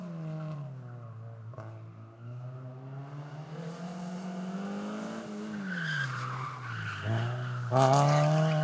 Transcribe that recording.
(no speech)